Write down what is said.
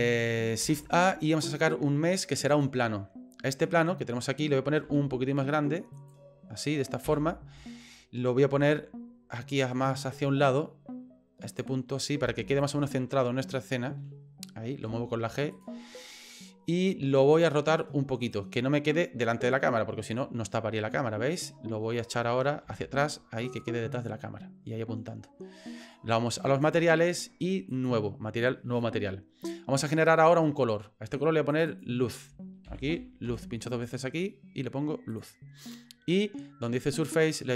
Shift A y vamos a sacar un mesh que será un plano. A este plano que tenemos aquí lo voy a poner un poquitín más grande, así, de esta forma. Lo voy a poner aquí más hacia un lado, a este punto así, para que quede más o menos centrado en nuestra escena. Ahí, lo muevo con la G. Y lo voy a rotar un poquito, que no me quede delante de la cámara, porque si no, nos taparía la cámara, ¿veis? Lo voy a echar ahora hacia atrás, ahí, que quede detrás de la cámara. Y ahí apuntando. Vamos a los materiales y nuevo material. Vamos a generar ahora un color. A este color le voy a poner luz. Aquí, luz. Pincho 2 veces aquí y le pongo luz. Y donde dice Surface le